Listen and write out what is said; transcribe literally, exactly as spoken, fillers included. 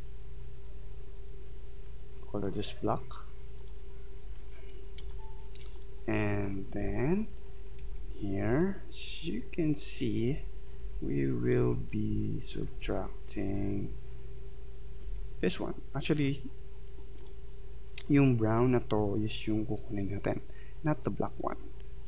color this black, and then here, as you can see, we will be subtracting this one. Actually, yung brown na to is yung kukunin natin, not the black one.